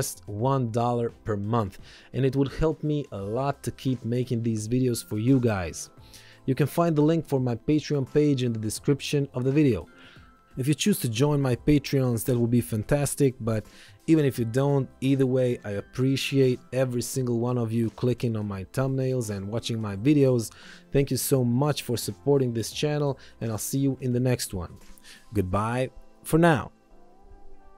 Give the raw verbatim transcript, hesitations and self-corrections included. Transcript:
just one dollar per month, and it would help me a lot to keep making these videos for you guys. You can find the link for my Patreon page in the description of the video. If you choose to join my Patreons, that would be fantastic, but even if you don't, either way, I appreciate every single one of you clicking on my thumbnails and watching my videos. Thank you so much for supporting this channel, and I'll see you in the next one. Goodbye for now.